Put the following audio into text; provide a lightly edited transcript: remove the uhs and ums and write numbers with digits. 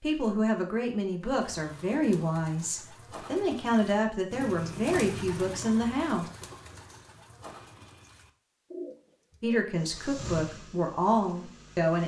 People who have a great many books are very wise. Then they counted up that there were very few books in the house. Peterkin's cookbook were all going